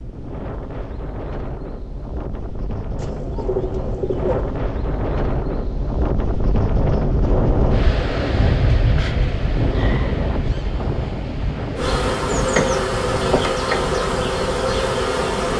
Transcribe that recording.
(no speech)